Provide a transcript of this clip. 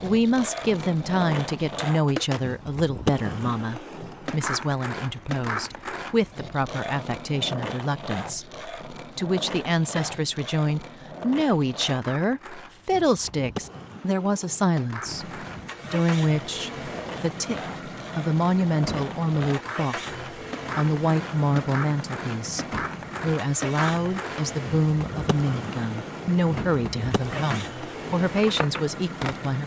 "We must give them time to get to know each other a little better, mamma," Mrs. Welland interposed, with the proper affectation of reluctance; to which the ancestress rejoined, "Know each other? Fiddlesticks!" There was a silence, during which the tip of the monumental ormolu clock on the white marble mantelpiece grew as loud as the boom of a minute gun. No hurry to have them come, for her patience was equalled by her